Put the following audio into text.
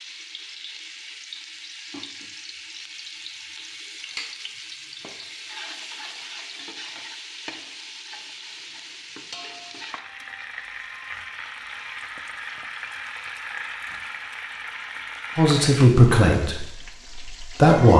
Positively proclaimed, that one